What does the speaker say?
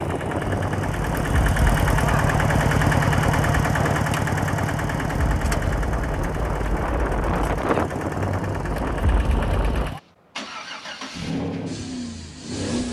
(no speech)